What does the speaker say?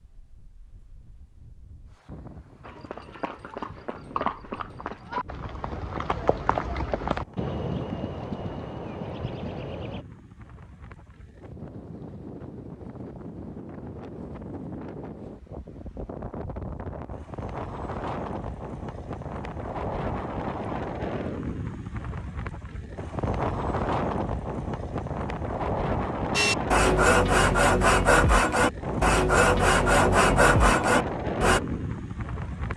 (no speech)